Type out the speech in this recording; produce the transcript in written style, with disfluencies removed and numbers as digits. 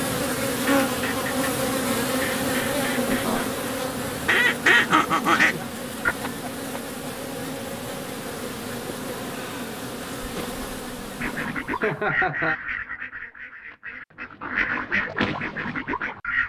(no speech)